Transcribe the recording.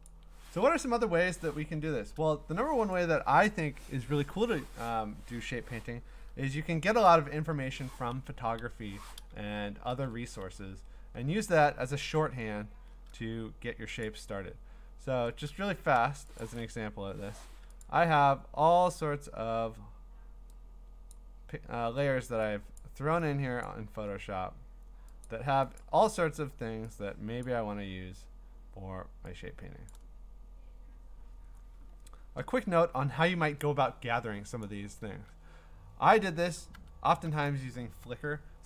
So what are some other ways that we can do this? Well, the number one way that I think is really cool to do shape painting is you can get a lot of information from photography and other resources and use that as a shorthand to get your shapes started. So just really fast, as an example of this, I have all sorts of layers that I've thrown in here in Photoshop that have all sorts of things that maybe I want to use for my shape painting. A quick note on how you might go about gathering some of these things. I did this oftentimes using Flickr.